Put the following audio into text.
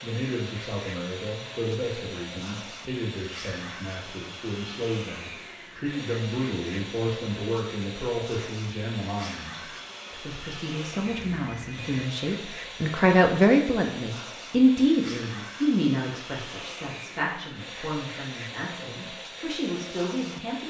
The natives of South America for the best of reasons hated their Spanish masters who enslaved them, treated them brutally, and forced them to work in the pearl fisheries and the mines. They proceeded somewhat malice in human shape, and cried out very bluntly, "Indeed, lady, you need not express such satisfaction at poor Matryonine's accident, for she will still be as happy